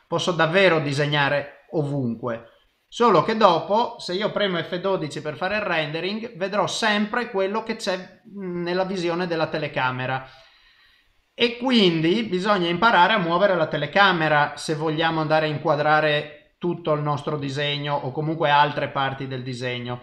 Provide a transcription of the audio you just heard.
posso davvero disegnare ovunque. Solo che dopo, se io premo F12 per fare il rendering, vedrò sempre quello che c'è nella visione della telecamera. E quindi bisogna imparare a muovere la telecamera se vogliamo andare a inquadrare tutto il nostro disegno o comunque altre parti del disegno.